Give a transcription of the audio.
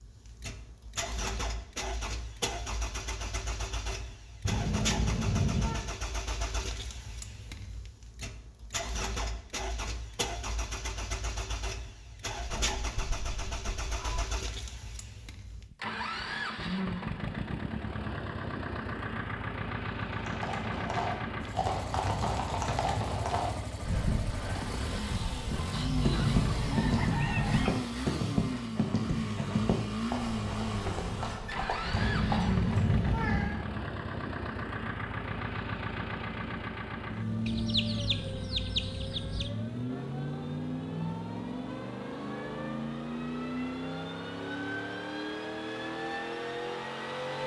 (no speech)